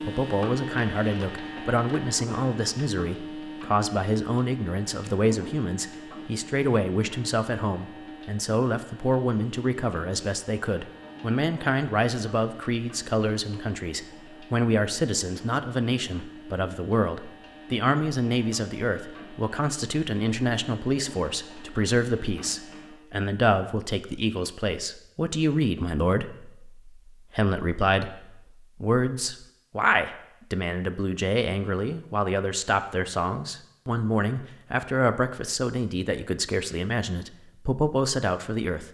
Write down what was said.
Popopo was a kind-hearted Nook, but on witnessing all of this misery, caused by his own ignorance of the ways of humans, he straightway wished himself at home, and so left the poor women to recover as best they could. When mankind rises above creeds, colors, and countries, when we are citizens not of a nation, but of the world, the armies and navies of the earth will constitute an international police force to preserve the peace, and the dove will take the eagle's place. What do you read, my lord? Hamlet replied, Words. Why? Demanded a blue jay angrily, while the others stopped their songs. One morning, after a breakfast so dainty that you could scarcely imagine it, Popopo set out for the earth.